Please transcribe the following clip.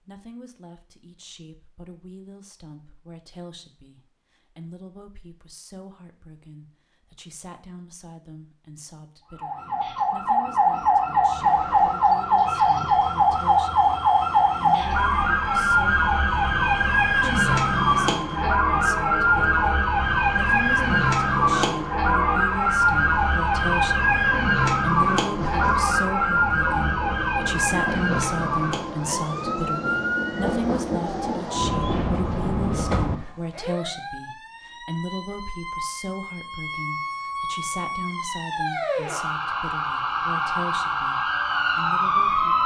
Nothing was left to each sheep but a wee little stump where a tail should be, and Little Bo Peep was so heartbroken that she sat down beside them and sobbed bitterly. Nothing was left to each sheep but a wee little stump where a tail should be, and Little Bo Peep was so heartbroken that she sat down beside them and sobbed bitterly. Nothing was left to each sheep but a wee little stump where a tail should be, and Little Bo Peep was so heartbroken that she sat down beside them and sobbed bitterly. Nothing was left to each sheep but a wee little stump where a tail should be, and Little Bo Peep was so heartbroken that she sat down beside them and sobbed bitterly where a tail should be, and Little Bo Peep